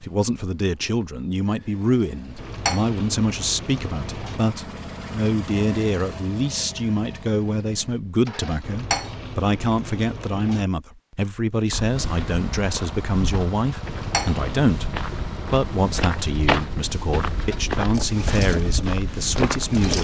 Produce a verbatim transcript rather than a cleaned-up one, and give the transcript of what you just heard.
If it wasn't for the dear children, you might be ruined, and I wouldn't so much as speak about it. But, oh dear dear, at least you might go where they smoke good tobacco. But I can't forget that I'm their mother. Everybody says I don't dress as becomes your wife, and I don't. But what's that to you, Mister Cord? Pitched bouncing fairies made the sweetest music